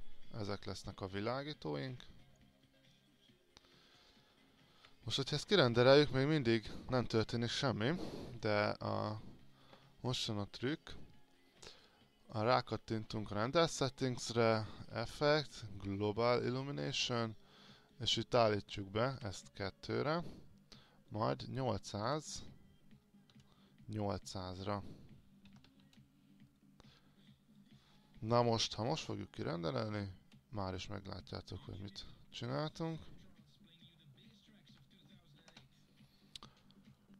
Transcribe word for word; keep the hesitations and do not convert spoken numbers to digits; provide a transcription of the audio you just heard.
Ezek lesznek a világítóink. Most, hogyha ezt kirendereljük, még mindig nem történik semmi, de a most jön a trükk. A rákattintunk a Render Settings-re, Effect, Global Illumination, és itt állítjuk be ezt kettőre, majd nyolcszáz, nyolcszázra. Na most, ha most fogjuk kirendelni, már is meglátjátok, hogy mit csináltunk.